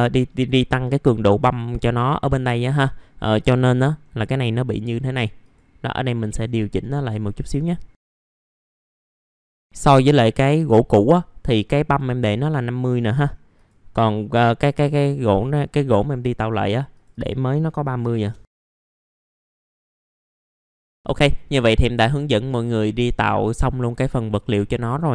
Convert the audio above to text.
đi tăng cái cường độ băm cho nó ở bên đây á ha. Cho nên đó là cái này nó bị như thế này. Đó, ở đây mình sẽ điều chỉnh nó lại một chút xíu nhé. So với lại cái gỗ cũ á thì cái băm em để nó là 50 nè ha. Còn cái gỗ mà em đi tàu lại á để mới nó có 30 à. Ok, như vậy thì em đã hướng dẫn mọi người đi tạo xong luôn cái phần vật liệu cho nó rồi.